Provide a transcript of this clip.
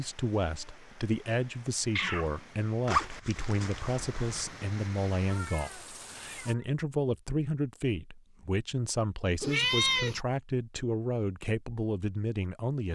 east to west to the edge of the seashore and left between the precipice and the Malayan Gulf, an interval of 300 feet, which in some places was contracted to a road capable of admitting only a